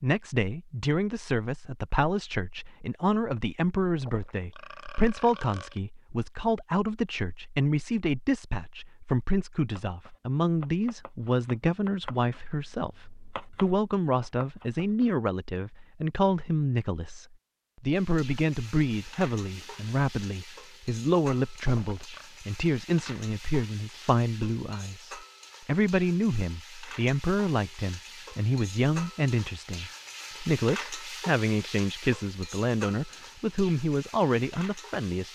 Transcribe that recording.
Next day, during the service at the palace church in honor of the emperor's birthday, Prince Volkonsky was called out of the church and received a dispatch from Prince Kutuzov. Among these was the governor's wife herself, who welcomed Rostov as a near relative and called him Nicholas. The emperor began to breathe heavily and rapidly. His lower lip trembled, and tears instantly appeared in his fine blue eyes. Everybody knew him, the emperor liked him, and he was young and interesting. Nicholas, having exchanged kisses with the landowner, with whom he was already on the friendliest